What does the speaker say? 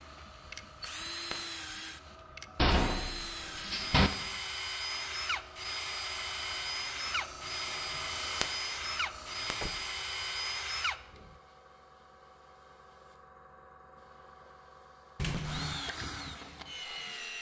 (no speech)